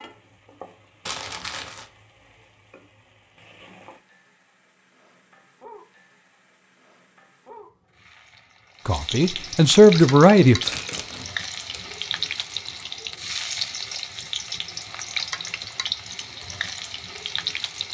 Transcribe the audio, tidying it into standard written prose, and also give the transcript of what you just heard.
coffee, and served a variety of